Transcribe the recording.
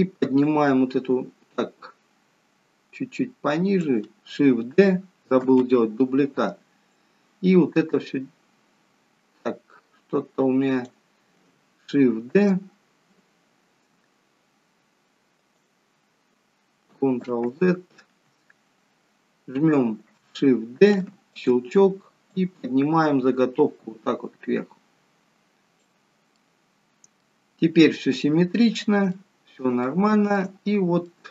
И поднимаем вот эту, так, чуть-чуть пониже, Shift-D, забыл сделать дубликат. И вот это все, так, что-то у меня Shift-D, Ctrl-Z, жмем Shift-D, щелчок и поднимаем заготовку вот так вот кверху. Теперь все симметрично, все нормально. И вот